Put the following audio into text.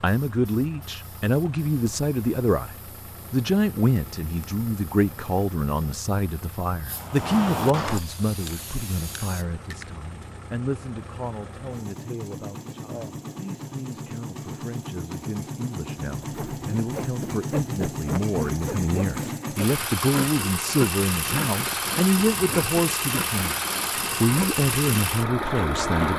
I am a good leech, and I will give you the sight of the other eye." The giant went, and he drew the great cauldron on the side of the fire. The king of Lochlin's mother was putting on a fire at this time, and listened to Connell telling the tale about the child. These things count for French as against English now, and they will count for infinitely more in the coming year. He left the gold and silver in his house, and he went with the horse to the king. Were you ever in a harder place than to